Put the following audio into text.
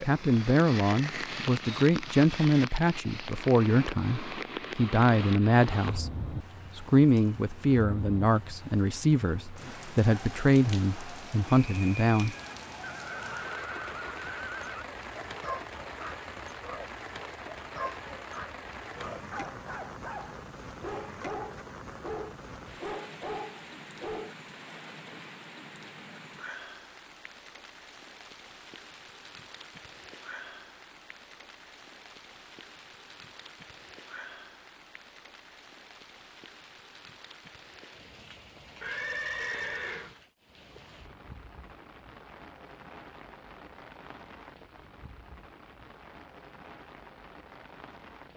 Captain Barillon was the great gentleman Apache before your time. He died in a madhouse, screaming with fear of the narcs and receivers that had betrayed him and hunted him down.